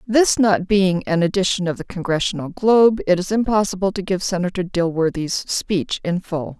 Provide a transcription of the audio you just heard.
This not being an edition of the Congressional Globe, it is impossible to give Senator Dilworthy's speech in full.